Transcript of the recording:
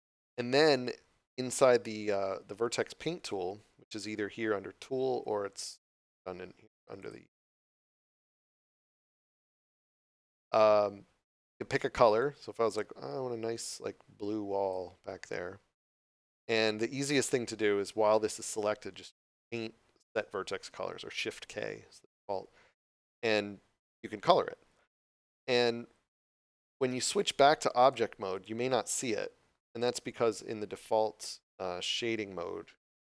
And then inside the Vertex Paint tool, which is either here under Tool or it's done in here under the you pick a color. So if I was like, oh, I want a nice like blue wall back there. And the easiest thing to do is while this is selected, just paint set vertex colors, or Shift K is the default, and you can color it. And when you switch back to object mode, you may not see it. And that's because in the default shading mode,